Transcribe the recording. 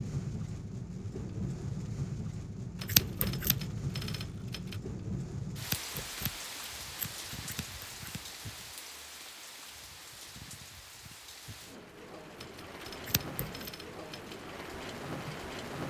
(no speech)